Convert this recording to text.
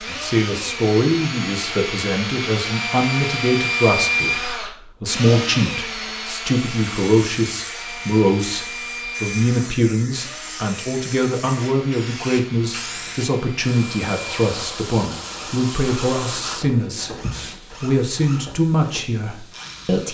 Serious story, he is represented as an unmitigated rascal, a small cheat, stupidly ferocious, morose, of mean appearance, and altogether unworthy of the greatness his opportunity hath thrust upon him. He will pray for us sinners. We have sinned too much here.